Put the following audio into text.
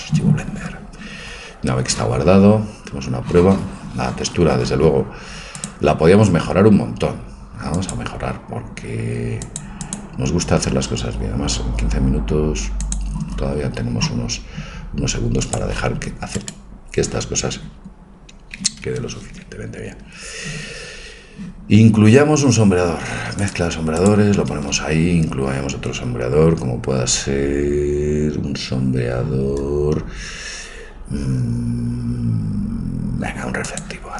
Archivo Blender. Una vez que está guardado, hacemos una prueba. La textura, desde luego, la podíamos mejorar un montón. Vamos a mejorar porque nos gusta hacer las cosas bien. Además, en 15 minutos todavía tenemos unos segundos para dejar hacer que estas cosas quede lo suficientemente bien. Incluyamos un sombreador. Mezcla de sombreadores, lo ponemos ahí. Incluyamos otro sombreador, como pueda ser un sombreador. Venga, un reflectivo.